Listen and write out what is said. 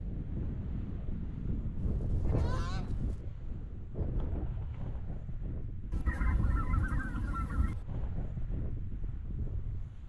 (no speech)